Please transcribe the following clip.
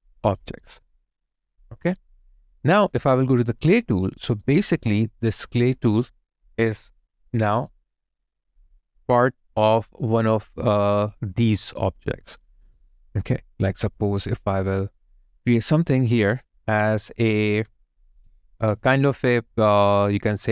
objects. Okay. Now, if I will go to the clay tool, so basically this clay tool is now part of one of these objects. Okay. Like suppose if I will create something here as a kind of a, you can say